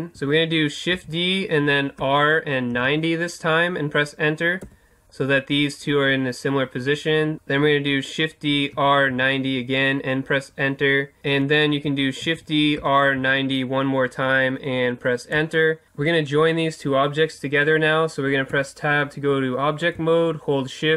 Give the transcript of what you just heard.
So we're going to do Shift D and then R and 90 this time and press enter so that these two are in a similar position. Then we're going to do Shift D, R, 90 again and press enter. And then you can do Shift D, R, 90 one more time and press enter. We're going to join these two objects together now. So we're going to press Tab to go to object mode, hold Shift.